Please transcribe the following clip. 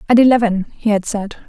At 11, he had said.